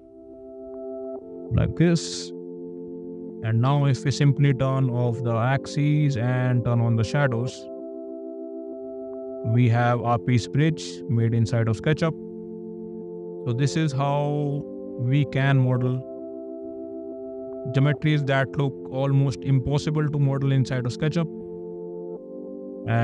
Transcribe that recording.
like this. And now if we simply turn off the axes and turn on the shadows, we have our piece bridge made inside of SketchUp. So this is how we can model geometries that look almost impossible to model inside of SketchUp.